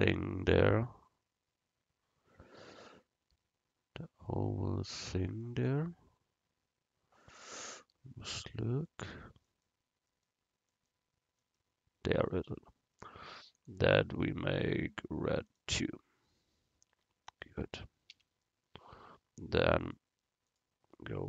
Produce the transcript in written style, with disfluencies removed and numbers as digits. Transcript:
thing there. The oval thing there. Let's look. There is it. That we make red too. Good. Then go